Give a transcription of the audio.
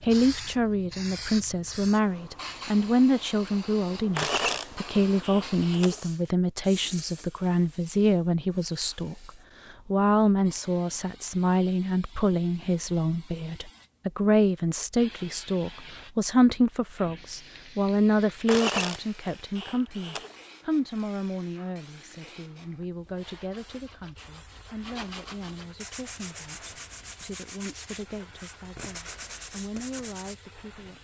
Caliph Chahrid and the princess were married, and when their children grew old enough, the Caliph often amused them with imitations of the Grand Vizier when he was a stork, while Mansur sat smiling and pulling his long beard. A grave and stately stork was hunting for frogs, while another flew about and kept him company. "Come tomorrow morning early," said he, "and we will go together to the country and learn what the animals are talking about." He stood at once for the gate of Baghdad, and when they arrived the people were